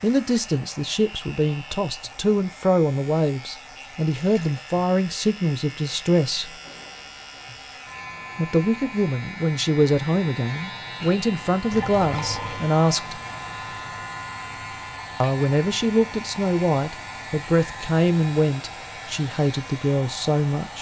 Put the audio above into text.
In the distance the ships were being tossed to and fro on the waves, and he heard them firing signals of distress. But the wicked woman, when she was at home again, went in front of the glass and asked. Whenever she looked at Snow White, her breath came and went. She hated the girl so much.